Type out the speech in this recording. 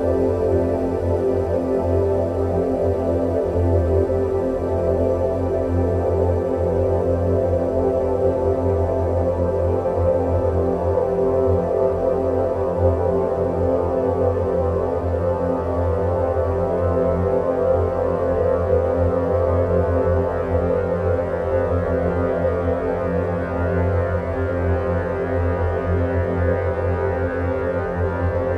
(no speech)